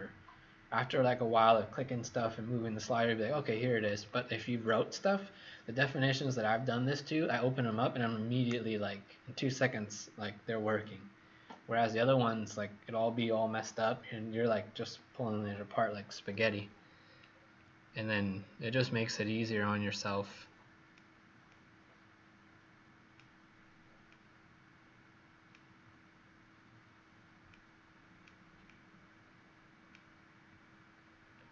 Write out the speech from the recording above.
after like a while of clicking stuff and moving the slider, be like, okay, here it is. But if you wrote stuff, the definitions that I've done this to, I open them up and I'm immediately like in 2 seconds, like they're working. Whereas the other ones, like it'll be all messed up and you're like just pulling it apart like spaghetti. And then it just makes it easier on yourself.